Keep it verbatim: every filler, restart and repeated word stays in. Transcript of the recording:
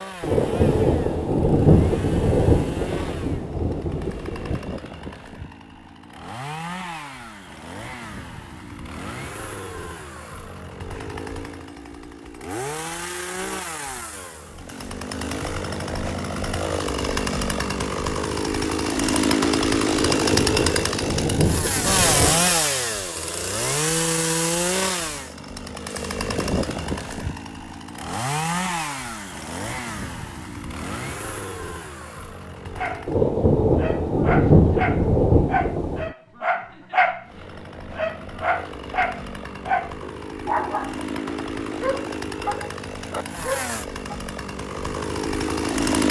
(no speech)